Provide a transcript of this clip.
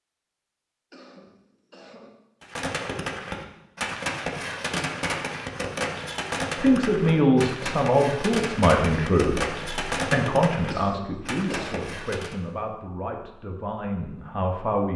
Thinks of meals some odd thoughts might intrude, and conscience asks a curious sort of question about the right divine, how far we